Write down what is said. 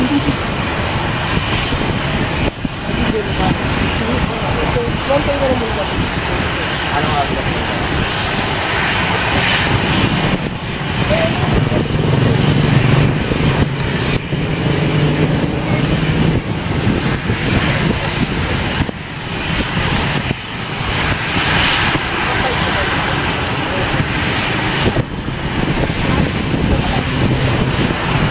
(no speech)